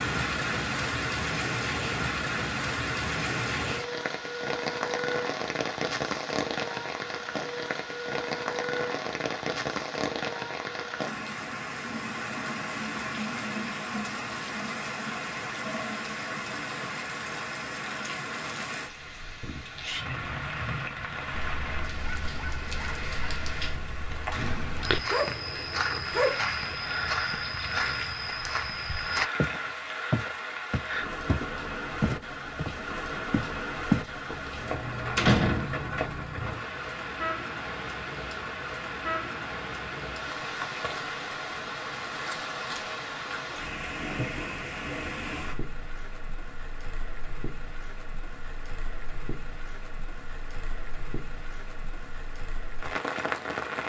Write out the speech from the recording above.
(no speech)